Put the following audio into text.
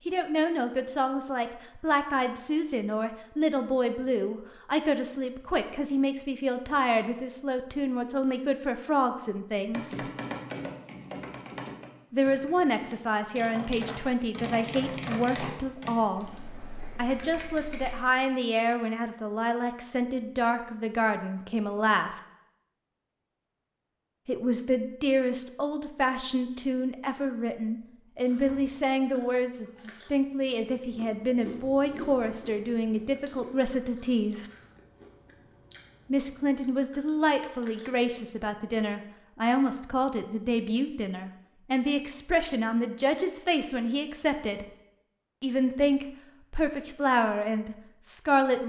You don't know no good songs like Black-Eyed Susan or Little Boy Blue. I go to sleep quick 'cause he makes me feel tired with his slow tune what's only good for frogs and things. There is one exercise here on page 20 that I hate worst of all. I had just lifted it high in the air when out of the lilac-scented dark of the garden came a laugh. It was the dearest old-fashioned tune ever written, and Billy sang the words as distinctly as if he had been a boy chorister doing a difficult recitative. Miss Clinton was delightfully gracious about the dinner. I almost called it the debut dinner. And the expression on the judge's face when he accepted. Even think Perfect Flower and Scarlet